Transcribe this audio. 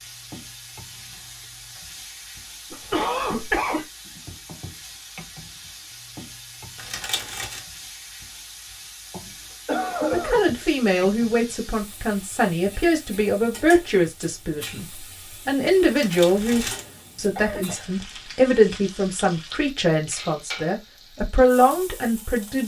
The coloured female who waits upon Kansani appears to be of a virtuous disposition. An individual who was at that instant, evidently from some creature ensconced there, a prolonged and